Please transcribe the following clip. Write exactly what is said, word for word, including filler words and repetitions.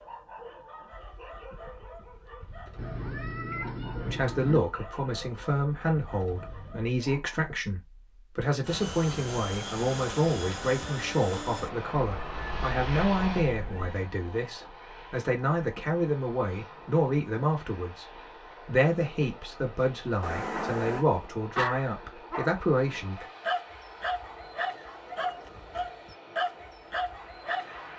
which has the look of promising firm handhold and easy extraction, but has a disappointing way of almost always breaking short off at the collar. I have no idea why they do this, as they neither carry them away nor eat them afterwards. There the heaps of buds lie till they rot or dry up. Evaporation